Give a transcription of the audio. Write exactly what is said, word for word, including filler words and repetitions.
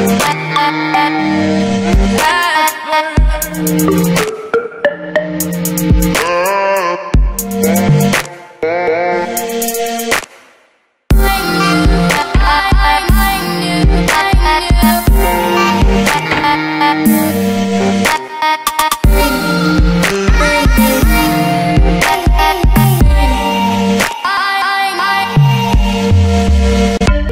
(no speech)